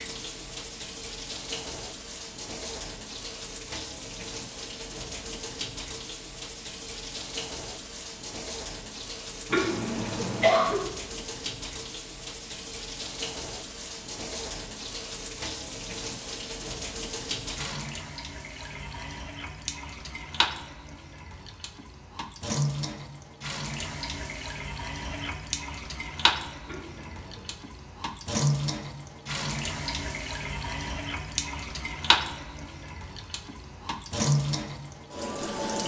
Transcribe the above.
(no speech)